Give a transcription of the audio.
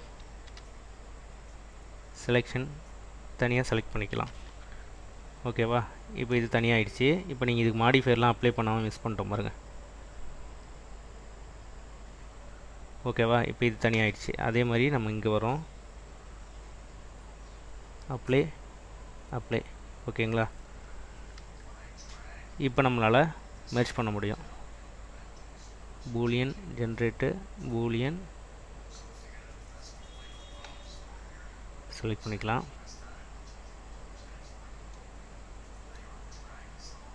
Selection தனியாக select பண்ணிக்கலாம். ஓகேவா, இப்போ இது தனியாக ஆகிடுச்சு. இப்போ நீங்கள் இதுக்கு மாடிஃபையர்லாம் அப்ளை பண்ணாமல் மிஸ் பண்ணிட்டோம் பாருங்கள். ஓகேவா, இப்போ இது தனியாக ஆகிடுச்சு. அதே மாதிரி நம்ம இங்கே வரோம், அப்ளை. ஓகேங்களா, இப்போ நம்மளால் மெர்ஜ் பண்ண முடியும். பூலியன் ஜென்ரேட்டு, பூலியன் செலக்ட் பண்ணிக்கலாம்.